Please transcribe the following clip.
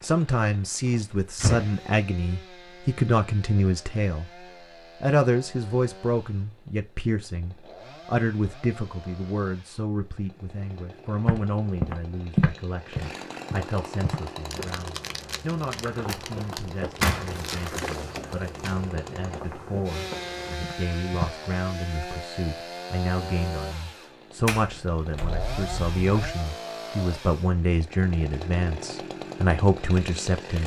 Sometimes, seized with sudden agony, he could not continue his tale. At others, his voice broken, yet piercing, uttered with difficulty the words so replete with anguish. For a moment only did I lose recollection. I fell senseless on the ground. I know not whether the king possessed any advantages, but I found that as before I had daily lost ground in his pursuit, I now gained on him. So much so that when I first saw the ocean, he was but 1 day's journey in advance, and I hoped to intercept him